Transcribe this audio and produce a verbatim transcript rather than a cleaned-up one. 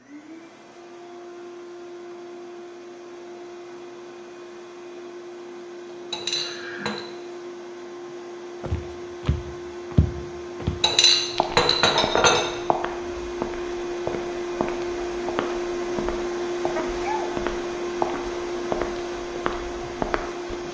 (no speech)